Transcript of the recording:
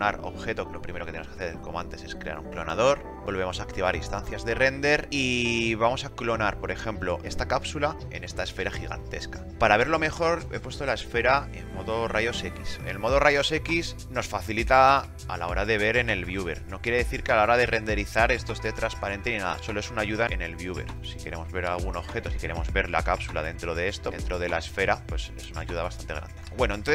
objeto, lo primero que tenemos que hacer, como antes, es crear un clonador. Volvemos a activar instancias de render y vamos a clonar, por ejemplo, esta cápsula en esta esfera gigantesca. Para verlo mejor he puesto la esfera en modo rayos X. El modo rayos X nos facilita a la hora de ver en el viewer. No quiere decir que a la hora de renderizar esto esté transparente ni nada, solo es una ayuda en el viewer. Si queremos ver algún objeto, si queremos ver la cápsula dentro de esto, dentro de la esfera, pues es una ayuda bastante grande. Bueno, entonces